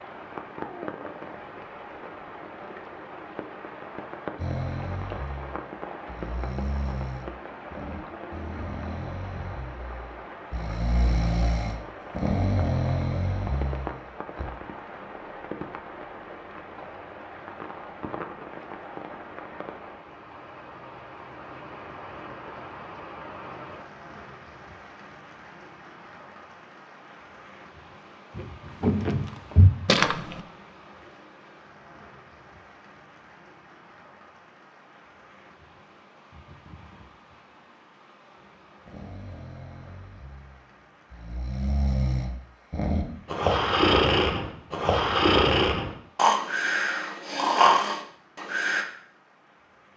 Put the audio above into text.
(no speech)